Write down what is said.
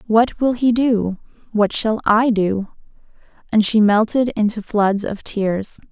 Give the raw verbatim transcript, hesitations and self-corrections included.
What will he do? What shall I do?" And she melted into floods of tears.